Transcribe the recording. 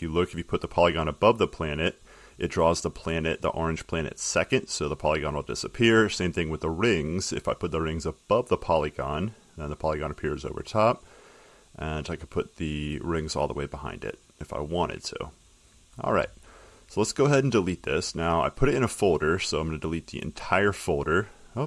if you put the polygon above the planet, it draws the orange planet second, so the polygon will disappear. Same thing with the rings. If I put the rings above the polygon, then the polygon appears over top. And I could put the rings all the way behind it if I wanted to. Alright, so let's go ahead and delete this. Now, I put it in a folder, so I'm going to delete the entire folder. Oh,